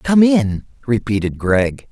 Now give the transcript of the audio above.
"Come in," repeated Greg.